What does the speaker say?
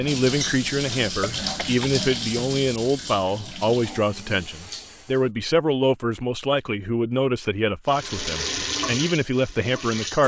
Any living creature in a hamper, even if it be only an old fowl, always draws attention. There would be several loafers most likely who would notice that he had a fox with him, and even if he left the hamper in the cart,